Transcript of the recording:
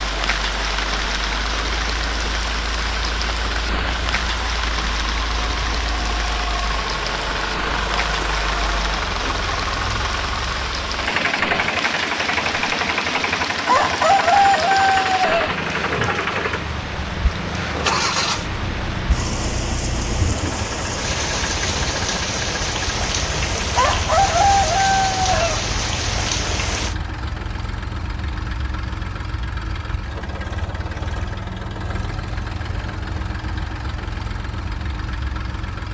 (no speech)